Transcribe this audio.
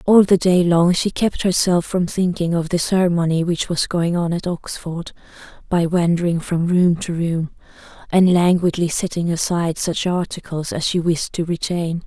All the day long she kept herself from thinking of the ceremony which was going on at Oxford, by wandering from room to room, and languidly setting aside such articles as she wished to retain.